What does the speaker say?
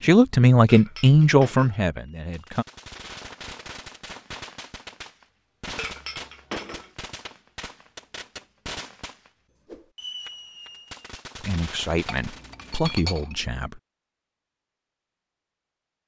She looked to me like an angel from heaven that had come. And excitement. Plucky old chap.